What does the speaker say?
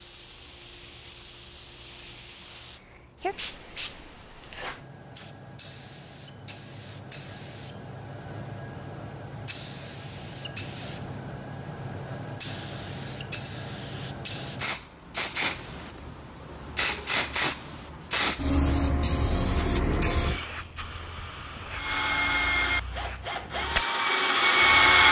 Here.